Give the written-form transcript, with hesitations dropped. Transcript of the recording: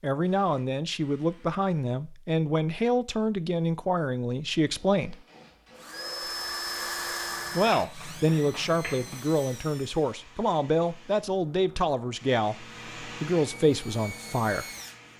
Every now and then she would look behind them, and when Hale turned again inquiringly, she explained. "Well," then he looked sharply at the girl and turned his horse. "Come on, Bill, that's old Dave Tolliver's gal." The girl's face was on fire.